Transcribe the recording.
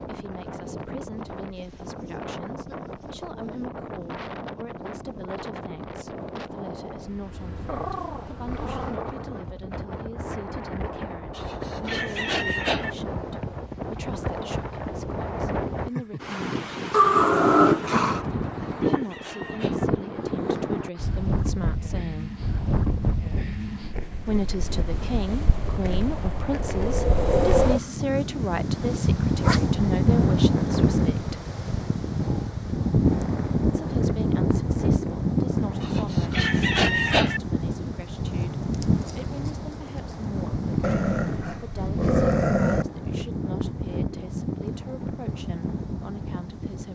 If he makes us a present of any of his productions, we shall owe him a call, or at least a billet of thanks. If the letter is not on foot, the bundle shall not be delivered until he is seated in the carriage, and the very food off be shoved. We trust that the shopkeeper's clerks, when the recommendations are carefully explained, need not see any silly attempt to address them with smart saying. When it is to the King, Queen, or Princes, it is necessary to write to their secretary to know their wish in this respect. As if his being unsuccessful does not exonerate him from the least testimonies of gratitude, it renders them perhaps more obligatory, for delicacy requires that you should not appear tacitly to reproach him on account of his